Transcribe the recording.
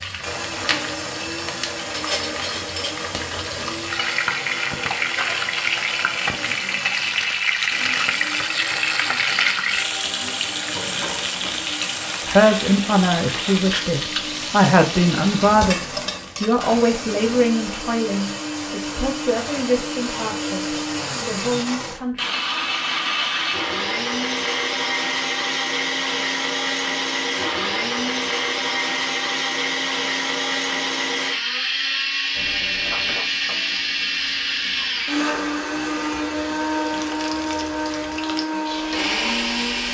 Hers in honor, if she wished it. I had been unguarded. You are always laboring and toiling, exposed to every risk and hardship, to the whole new country.